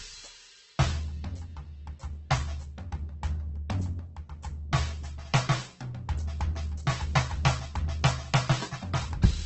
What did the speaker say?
(no speech)